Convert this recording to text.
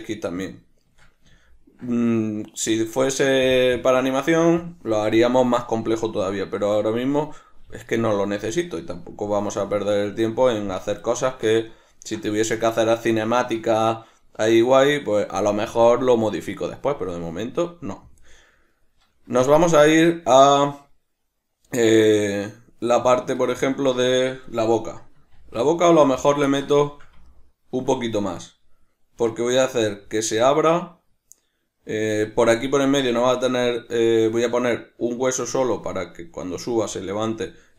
aquí también. Si fuese para animación, lo haríamos más complejo todavía, pero ahora mismo es que no lo necesito y tampoco vamos a perder el tiempo en hacer cosas que si tuviese que hacer a cinemática ahí guay, pues a lo mejor lo modifico después, pero de momento no. Nos vamos a ir a la parte, por ejemplo, de la boca. La boca a lo mejor le meto un poquito más, porque voy a hacer que se abra. Por aquí por en medio no va a tener, voy a poner un hueso solo para que cuando suba se levante